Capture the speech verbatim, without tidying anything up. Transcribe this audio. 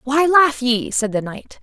"Why laugh ye?" said the knight.